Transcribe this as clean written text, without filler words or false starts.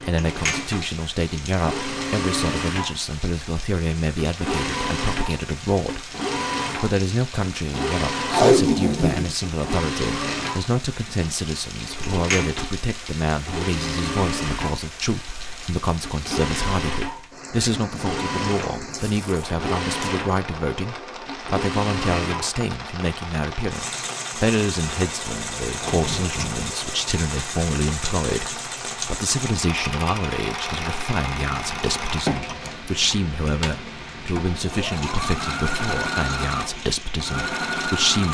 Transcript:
In a constitutional state in Europe, every sort of religious and political theory may be advocated and propagated abroad. But there is no country in Europe so subdued by any single authority as not to contain citizens who are ready to protect the man who raises his voice in the cause of truth and the consequences of his hardihood. This is not the fault of the law. The Negroes have an undisputed right to voting, but they voluntarily abstain from making their appearance. Beggars in Headsville, they cause instruments which tyranny formerly employed. But the civilization of our age has refined the arts of despotism, which seemed, however, to have been sufficiently perfected before, and the arts of despotism, which seemed,